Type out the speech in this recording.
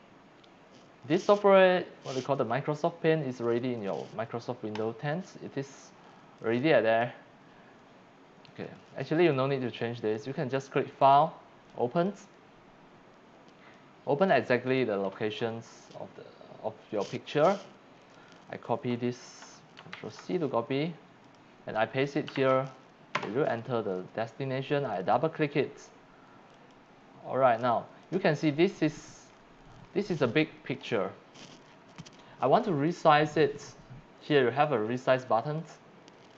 This software, what they call the Microsoft Paint, is already in your Microsoft Windows 10. It is already there. Okay, actually you no need to change this. You can just click File, Open exactly the locations of your picture. I copy this, Ctrl+C to copy, and I paste it here. You will enter the destination. I double click it. All right, now you can see this is a big picture. I want to resize it. Here you have a resize button.